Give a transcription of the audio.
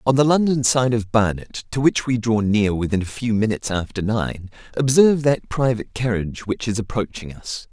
On the London side of Barnet, to which we draw near within a few minutes after 9, observe that private carriage which is approaching us.